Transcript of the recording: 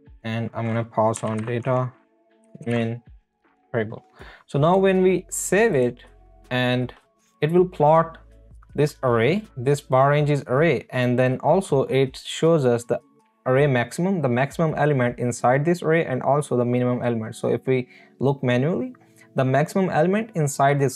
and I'm going to pass on data main variable. So now when we save it, and it will plot this array, this bar range is array, and then also it shows us the array maximum, the maximum element inside this array, and also the minimum element. So if we look manually, the maximum element inside this